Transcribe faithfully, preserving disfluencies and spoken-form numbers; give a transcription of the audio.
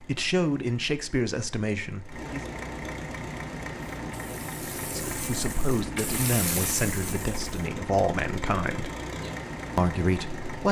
It showed, in Shakespeare's estimation, who supposed that in them was centered the destiny of all mankind. Marguerite,